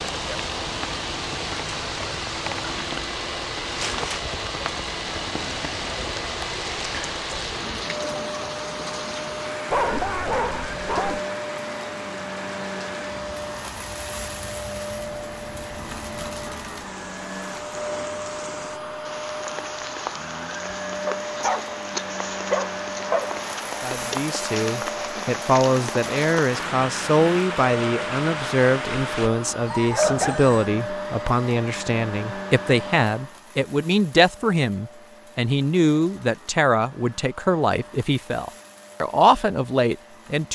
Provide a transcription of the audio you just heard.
These two, it follows that error is caused solely by the unobserved influence of the sensibility upon the understanding. If they had, it would mean death for him, and he knew that Tara would take her life if he fell. Often of late, and